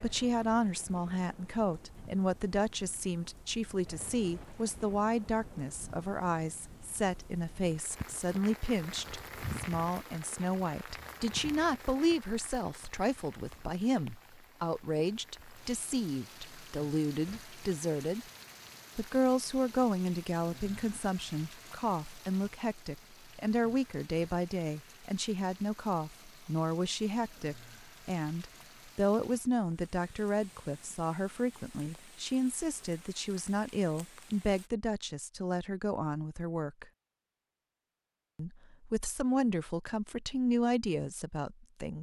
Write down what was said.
but she had on her small hat and coat, and what the Duchess seemed chiefly to see was the wide darkness of her eyes, set in a face suddenly pinched, small and snow-white. Did she not believe herself trifled with by him, outraged, deceived, deluded, deserted? The girls who are going into galloping consumption cough and look hectic, and are weaker day by day, and she had no cough, nor was she hectic, and, though it was known that Dr. Redcliffe saw her frequently, she insisted that she was not ill, and begged the Duchess to let her go on with her work. With some wonderful comforting new ideas about things.